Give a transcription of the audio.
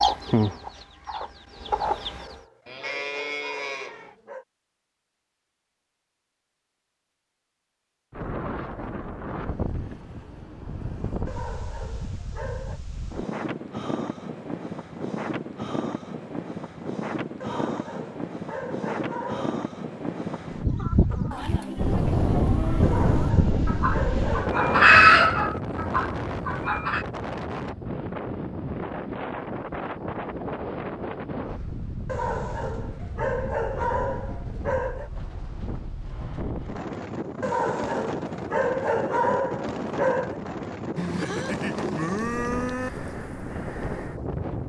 (no speech)